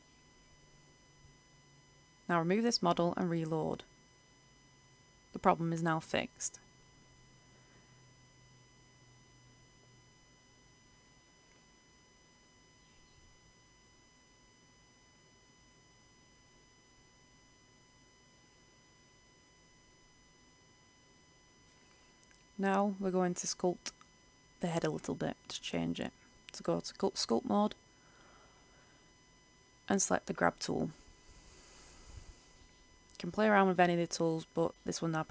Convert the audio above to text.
Now remove this model and reload. The problem is now fixed. Now we're going to sculpt the head a little bit to change it. So go to sculpt mode and select the grab tool. You can play around with any of the tools, but this one I